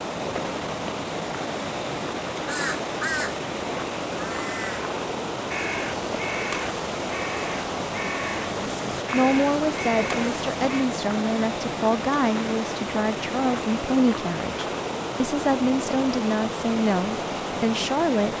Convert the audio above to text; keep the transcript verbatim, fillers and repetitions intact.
No more was said, for Mr. Edmonstone ran up to call Guy, who was to drive Charles in the pony carriage. Mrs. Edmonstone did not say no, and Charlotte,